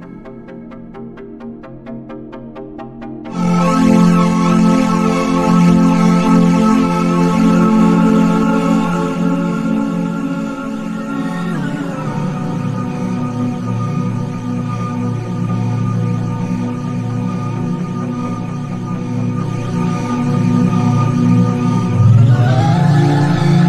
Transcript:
(no speech)